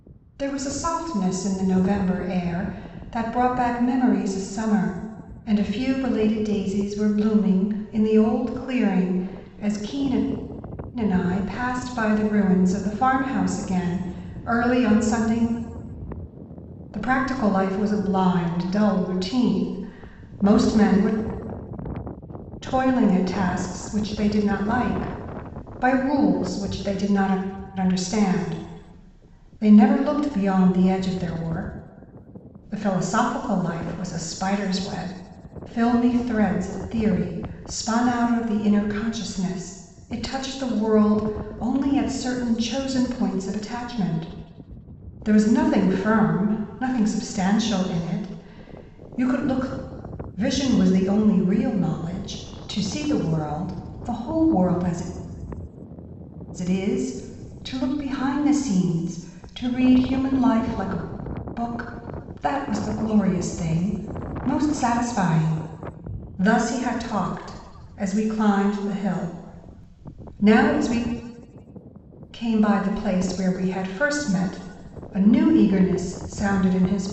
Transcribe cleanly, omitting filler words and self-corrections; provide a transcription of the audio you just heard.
There was a softness in the November air that brought back memories of summer, and a few belated daisies were blooming in the old clearing as Keenan and I passed by the ruins of the farmhouse again early on Sunday. The practical life was a blind, dull routine. Most men were toiling at tasks which they did not like, by rules which they did not understand. They never looked beyond the edge of their work. The philosophical life was a spider's web, filmy threads of theory spun out of the inner consciousness. It touched the world only at certain chosen points of attachment. There was nothing firm, nothing substantial in it. You could look. Vision was the only real knowledge, to see the world, the whole world as it is, to look behind the scenes, to read human life like a book. That was the glorious thing, most satisfying. Thus he had talked as we climbed the hill. Now as we came by the place where we had first met, a new eagerness sounded in his